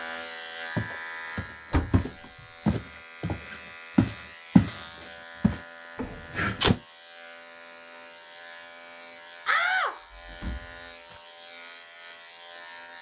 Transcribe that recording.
(no speech)